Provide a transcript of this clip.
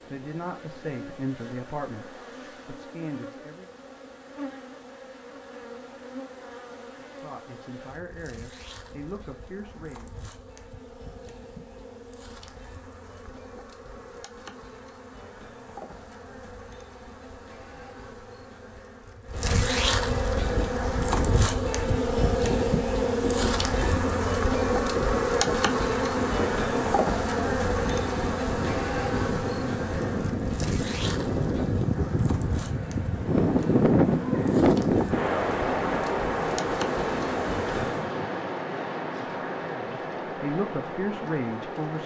They did not essay to enter the apartment, but scanned its entire area. A look of fierce rage overspread